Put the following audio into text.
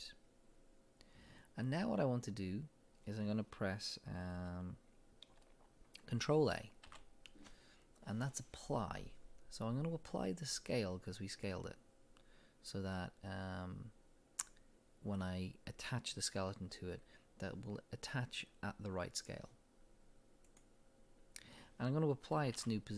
And now what I want to do is I'm going to press Control A, and that's apply. So I'm going to apply the scale because we scaled it, so that when I attach the skeleton to it, that will attach at the right scale. And I'm going to apply its new position.